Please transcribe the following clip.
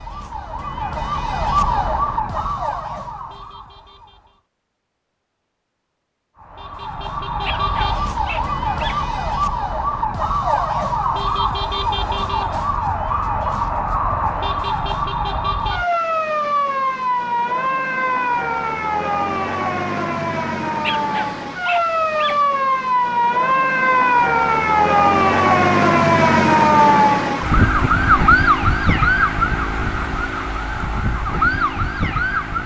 (no speech)